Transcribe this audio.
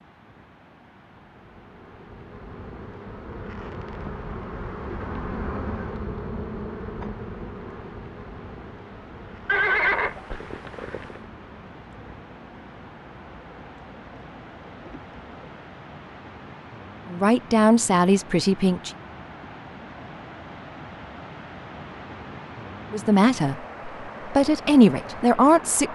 Write down Sally's pretty pink cheek. What's the matter? But at any rate, there aren't 6